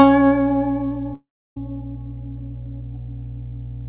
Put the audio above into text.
(no speech)